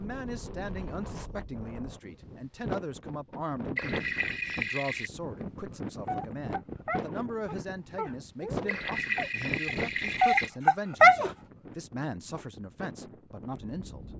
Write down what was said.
A man is standing unsuspectingly in the street, and 10 others come up armed and beat him. He draws his sword and quits himself like a man, but the number of his antagonists makes it impossible for him to effect his purpose and avenge himself. This man suffers an offence, but not an insult.